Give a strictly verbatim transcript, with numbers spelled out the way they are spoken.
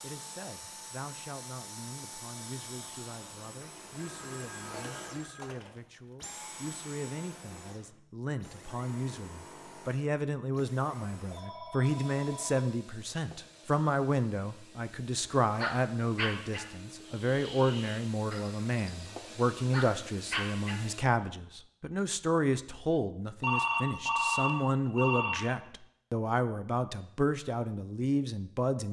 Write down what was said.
It is said, Thou shalt not lend upon usury to thy brother, usury of money, usury of victuals, usury of anything that is lent upon usury. But he evidently was not my brother, for he demanded seventy percent. From my window, I could descry, at no great distance, a very ordinary mortal of a man, working industriously among his cabbages. But no story is told, nothing is finished. Someone will object. Though I were about to burst out into leaves and buds and